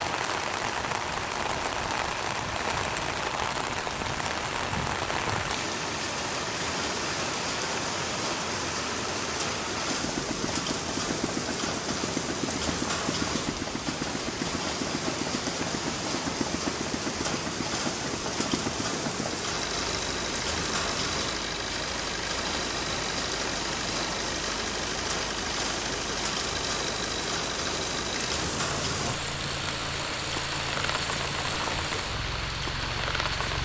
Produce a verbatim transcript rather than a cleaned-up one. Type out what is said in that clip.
(no speech)